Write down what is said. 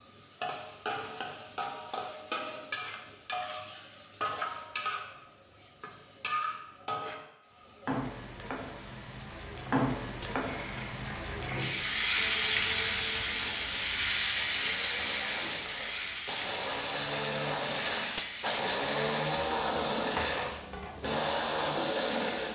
(no speech)